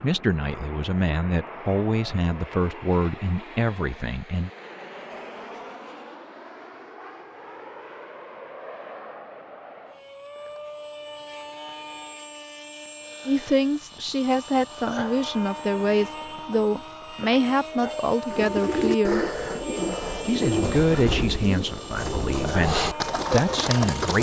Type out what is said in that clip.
Mr. Knightley was a man that always had the first word in everything, and he thinks she has had some vision of their ways, though mayhap not altogether clear. She's as good as she's handsome, I believe, and that's saying a great